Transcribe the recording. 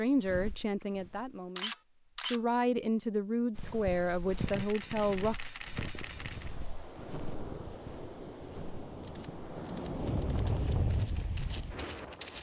stranger chancing at that moment to ride into the rude square of which the hotel